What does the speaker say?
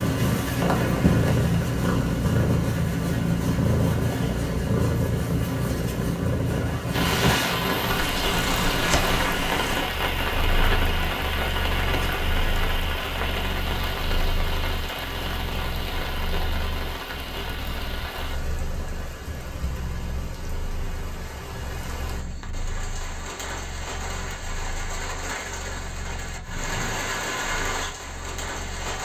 (no speech)